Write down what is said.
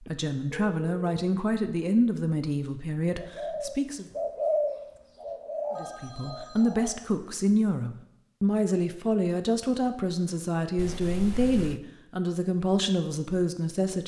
A German traveller, writing quite at the end of the medieval period, speaks of Buddhist people and the best cooks in Europe. Miserly folly are just what our present society is doing daily, under the compulsion of a supposed necessity.